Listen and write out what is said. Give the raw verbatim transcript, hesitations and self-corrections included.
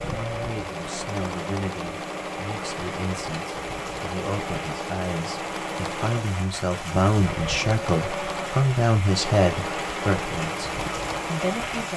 Radiant snow divinity makes the instant till he opened his eyes, and finding himself bound and shackled, hung down his head, earthwards.